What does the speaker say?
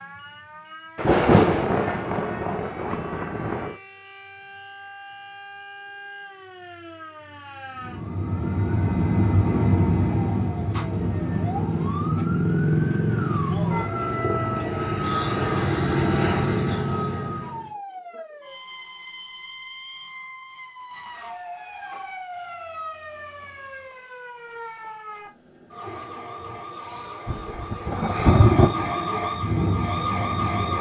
(no speech)